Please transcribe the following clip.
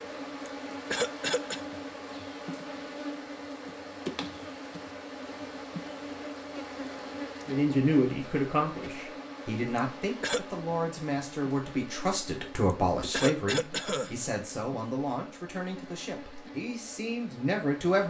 and ingenuity could accomplish. He did not think that the Lords Master were to be trusted to abolish slavery. He said so on the launch, returning to the ship. He seemed never to have